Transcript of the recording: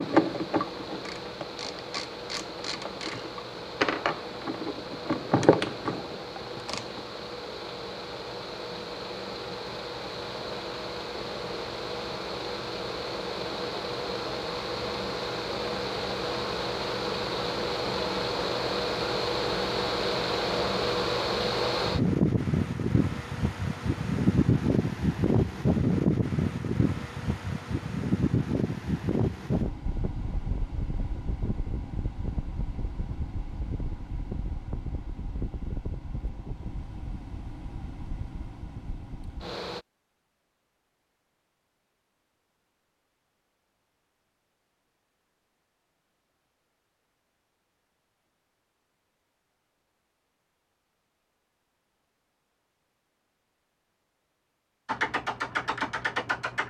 (no speech)